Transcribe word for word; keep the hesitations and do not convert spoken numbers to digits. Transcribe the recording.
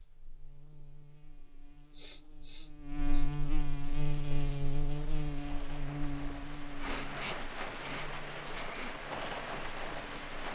(no speech)